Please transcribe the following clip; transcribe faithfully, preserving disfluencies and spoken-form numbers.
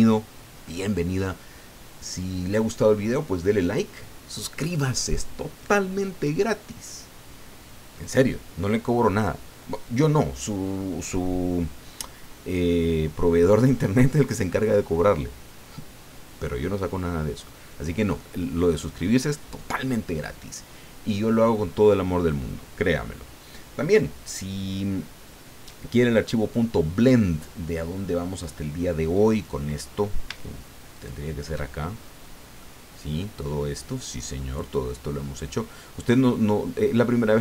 Bienvenido, bienvenida. Si le ha gustado el video, pues dele like, suscríbase, es totalmente gratis. En serio, no le cobro nada. Yo no, su, su eh, proveedor de internet es el que se encarga de cobrarle. Pero yo no saco nada de eso. Así que no, lo de suscribirse es totalmente gratis. Y yo lo hago con todo el amor del mundo, créamelo. También, si quieren el archivo .blend de a dónde vamos hasta el día de hoy con esto, tendría que ser acá. Sí, todo esto, sí señor, todo esto lo hemos hecho. Usted no, no, eh, la primera vez